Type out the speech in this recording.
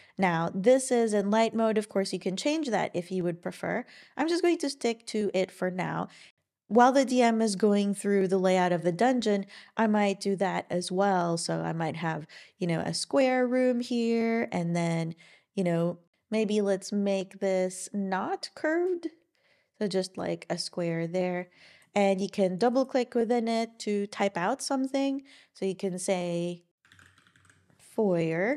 Now, this is in light mode. Of course, you can change that if you would prefer. I'm just going to stick to it for now. While the DM is going through the layout of the dungeon, I might do that as well. So I might have, a square room here, and then, maybe let's make this not curved. So just like a square there. And you can double click within it to type out something. So you can say foyer.